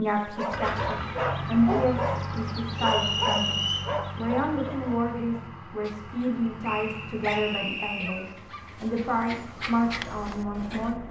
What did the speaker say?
Exactly. MTS is the silent temple, where young Ottoman warriors were speedily tied together by the elbow, and the price marched on once more.